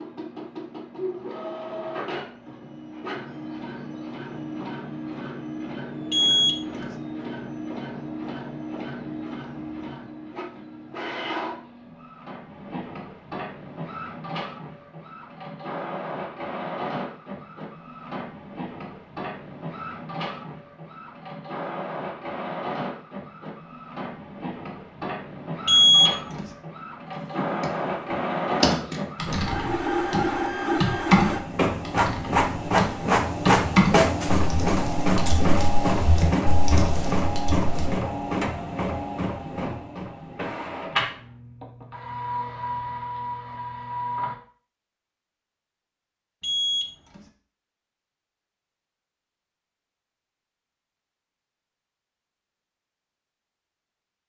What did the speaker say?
(no speech)